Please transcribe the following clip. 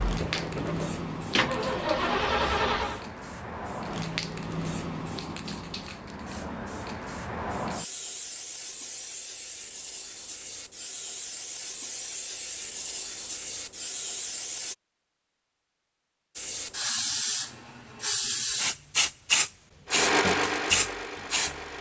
(no speech)